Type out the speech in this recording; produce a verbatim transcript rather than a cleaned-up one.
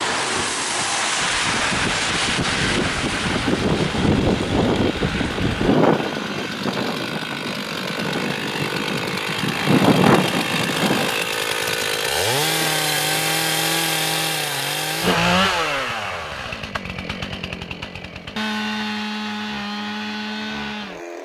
(no speech)